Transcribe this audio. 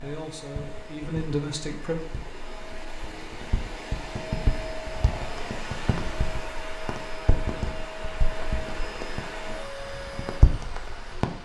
They also, even in domestic print.